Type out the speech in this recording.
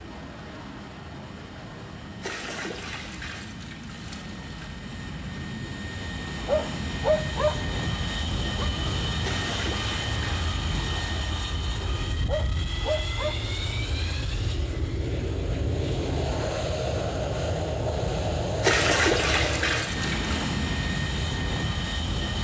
(no speech)